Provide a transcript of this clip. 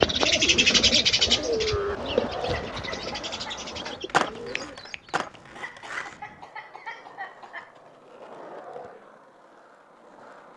(no speech)